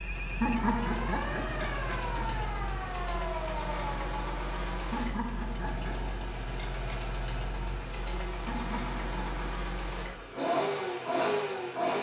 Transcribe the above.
(no speech)